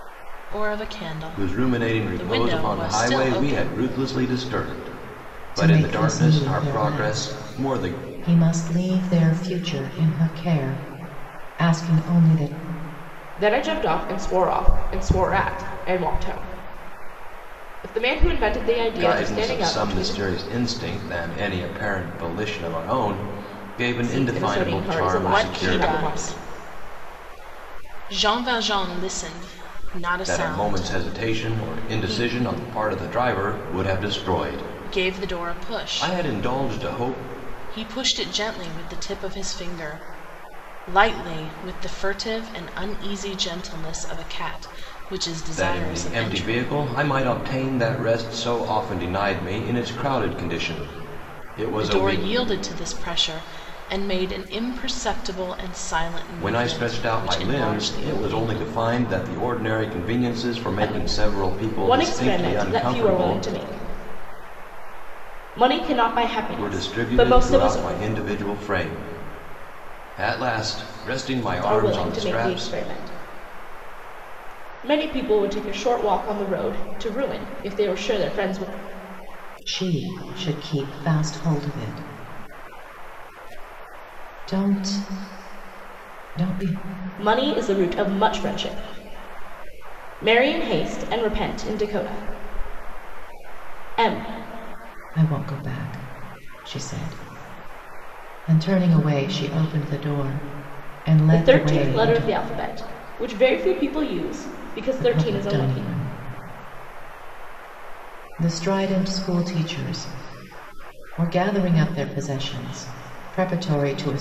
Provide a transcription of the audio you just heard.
or of a candle. Whose ruminating repose upon the highway we had ruthlessly disturbed. But in the darkness, our progress more than... He must leave their future in her care, asking only that... Then I jumped off, and swore at, and walked home. If the man who invented the idea of standing up... some mysterious instinct than any apparent volition of our own, gave an indefinable charm of security. Jean Valjean listened, not a sound. That a moment's hesitation or indecision on the part of the driver would have destroyed. Gave the door a push. I had indulged a hope. He pushed it gently with the tip of his finger, lightly, with the furtive and uneasy gentleness of a cat, which is desirous of entry. That in the empty vehicle I might obtain that rest so often denied me in its crowded condition. It was the door yielded to this pressure, and made an imperceptible and silent movement. When I stretched out my limbs, it was only to find that the ordinary conveniences for making several people distinctly uncomfortable money cannot buy happiness, were distributed throughout my individual frame. At last, resting my arms on the straps, many people would take a short walk on the road to ruin if they were sure their friends would. She should keep fast hold of it. Don't be. Money is the root of much friendship. Marry in haste and repent in Dakota. M. I won't go back, she said. And turning away, she opened the door and led the way. The 13th letter of the alphabet, which very few people use, because 13 is unlucky. The strident school teachers were gathering up their possessions, preparatory to a